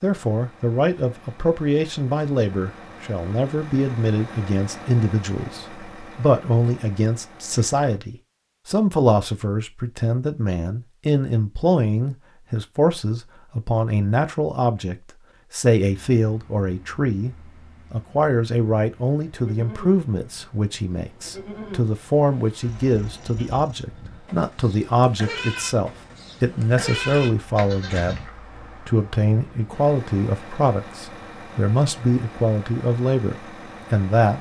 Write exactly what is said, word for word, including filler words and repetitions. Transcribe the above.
Therefore, the right of appropriation by labor shall never be admitted against individuals, but only against society. Some philosophers pretend that man, in employing his forces upon a natural object, say a field or a tree, acquires a right only to the improvements which he makes, to the form which he gives to the object, not to the object itself. It necessarily followed that, to obtain equality of products, there must be equality of labor, and that